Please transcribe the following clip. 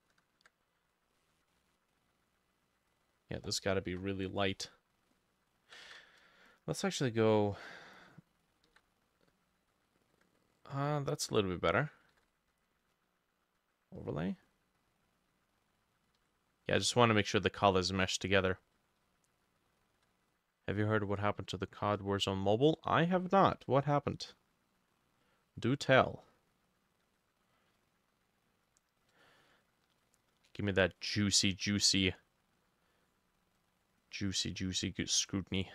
Yeah, this got to be really light. Let's actually go... that's a little bit better. Overlay. Yeah, I just want to make sure the colors mesh together. Have you heard of what happened to the COD Warzone Mobile? I have not. What happened? Do tell. Give me that juicy scrutiny.